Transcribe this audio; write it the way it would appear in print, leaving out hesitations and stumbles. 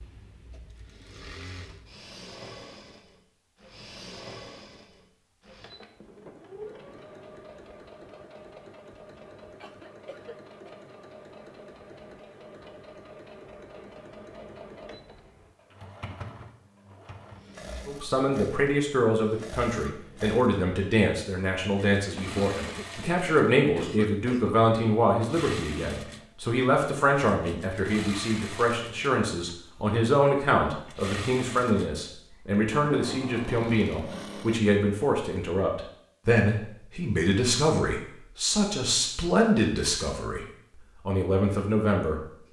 Summoned the prettiest girls of the country and ordered them to dance their national dances before him. The capture of Naples gave the Duke of Valentinois his liberty again, so he left the French army after he had received fresh assurances on his own account of the king's friendliness, and returned to the siege of Piombino, which he had been forced to interrupt. Then he made a discovery, such a splendid discovery. On the 11th of November,